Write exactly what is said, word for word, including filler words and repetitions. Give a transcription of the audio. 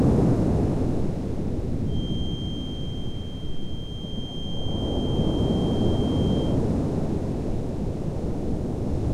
(no speech)